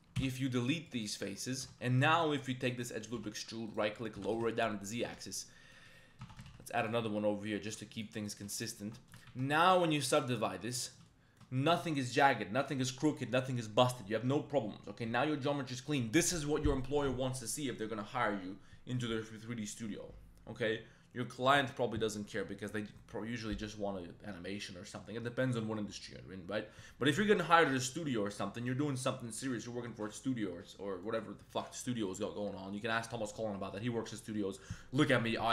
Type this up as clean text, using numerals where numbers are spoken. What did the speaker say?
if you delete these faces, and now if you take this edge loop extrude, right click, lower it down to the z-axis. Let's add another one over here just to keep things consistent. Now when you subdivide this, nothing is jagged, nothing is crooked, nothing is busted. You have no problems, okay? Now your geometry is clean. This is what your employer wants to see if they're going to hire you into their 3D studio, okay? Your client probably doesn't care because they usually just want an animation or something. It depends on what industry you're in, right? But if you're getting hired at a studio or something, you're doing something serious, you're working for a studio or whatever the fuck the studio's got going on, you can ask Thomas Collin about that. He works at studios. Look at me,